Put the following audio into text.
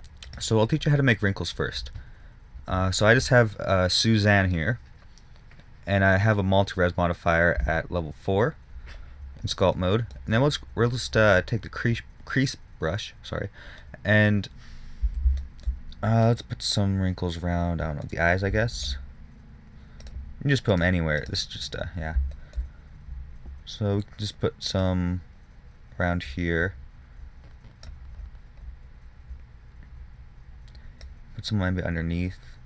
So I'll teach you how to make wrinkles first. So I just have Suzanne here, and I have a multi-res modifier at level 4 in sculpt mode. And then we'll just take the crease brush, and let's put some wrinkles around, I don't know, the eyes, I guess. You can just put them anywhere. This is just, yeah. So we can just put some around here. Put some maybe underneath.